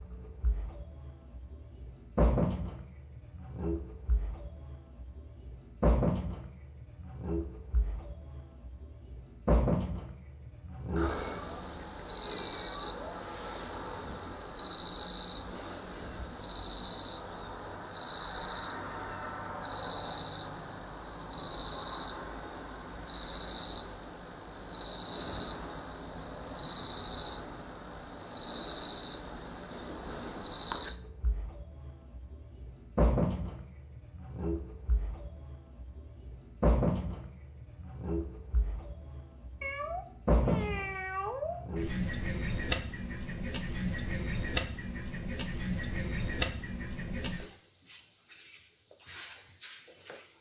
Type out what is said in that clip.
(no speech)